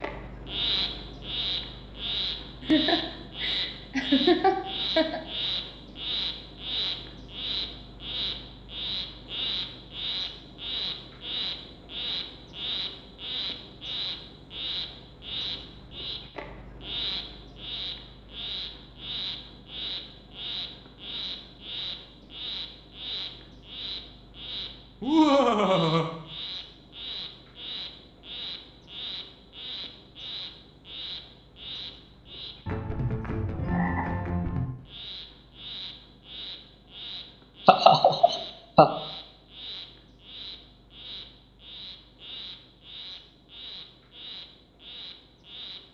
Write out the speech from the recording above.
Whoa!